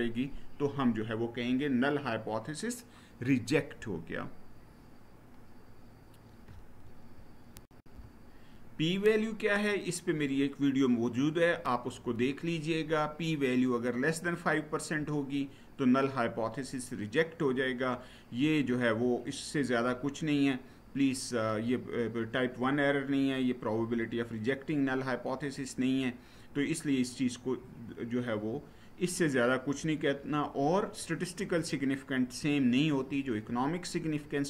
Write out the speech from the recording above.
तो हम जो है वो कहेंगे नल हाइपोथेसिस रिजेक्ट हो गया। पी वैल्यू क्या है, इस पे मेरी एक वीडियो मौजूद है, आप उसको देख लीजिएगा। पी वैल्यू अगर लेस देन 5% होगी तो नल हाइपोथेसिस रिजेक्ट हो जाएगा। ये जो है वो इससे ज़्यादा कुछ नहीं है। प्लीज़ ये टाइप 1 एरर नहीं है, ये probability of rejecting null hypothesis नहीं है, तो इसलिए इस चीज़ को जो है वो इससे ज़्यादा कुछ नहीं कहना। और स्टैटिस्टिकल सिग्निफिकेंस सेम नहीं होती, जो इकोनॉमिक सिग्निफिकेंस